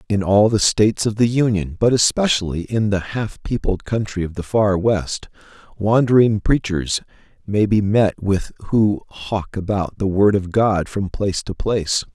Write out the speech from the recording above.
In all the states of the Union, but especially in the half-peopled country of the far West, wandering preachers may be met with who hawk about the Word of God from place to place.